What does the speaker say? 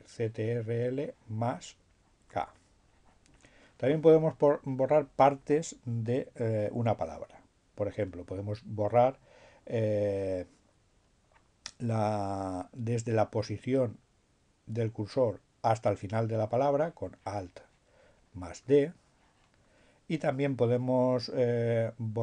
CTRL más K. También podemos borrar partes de una palabra. Por ejemplo, podemos borrar desde la posición del cursor hasta el final de la palabra con Alt más D. Y también podemos borrar